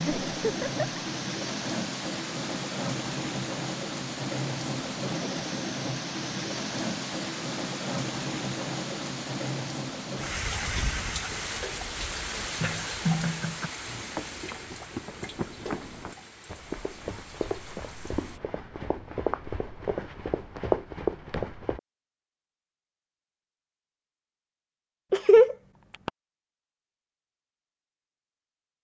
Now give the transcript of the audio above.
(no speech)